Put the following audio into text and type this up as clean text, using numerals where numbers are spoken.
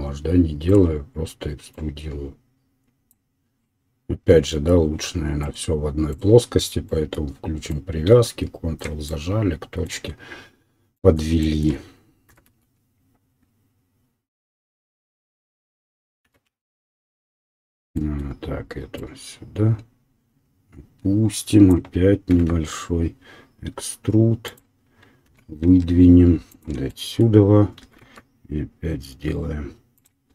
охлаждание делаю, просто экструдирую. Опять же, да, лучше, наверное, все в одной плоскости, поэтому включим привязки, Ctrl зажали, к точке подвели. Так, это сюда. Пустим опять небольшой экструд. Выдвинем до отсюда. И опять сделаем